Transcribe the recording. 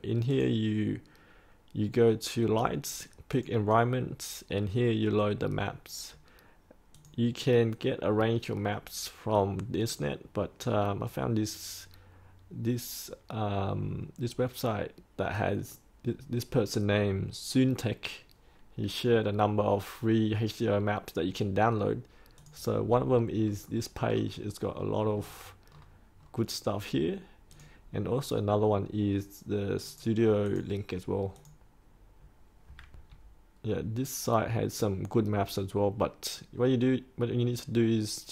In here you go to lights, pick environments, and here you load the maps. You can get a range of maps from the internet, but I found this website that has this person named Suntech. He shared a number of free HDR maps that you can download. So one of them is this page. It's got a lot of good stuff here, and also another one is the studio link as well. Yeah, this site has some good maps as well, but what you need to do is